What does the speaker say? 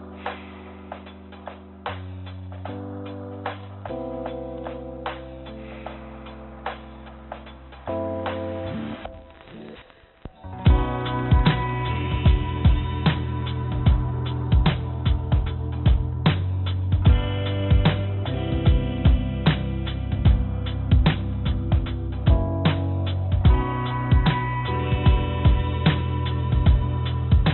(no speech)